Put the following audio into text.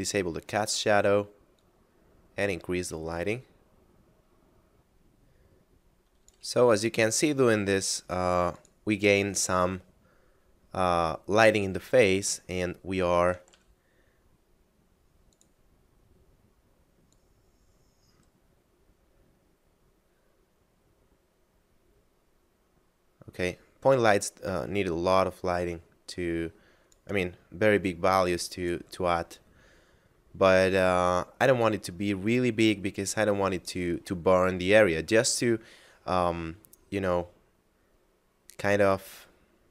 Disable the cat's shadow and increase the lighting. So as you can see doing this, we gain some lighting in the face, and we are okay. Point lights need a lot of lighting to, very big values to add, but I don't want it to be really big because I don't want it to burn the area, just to kind of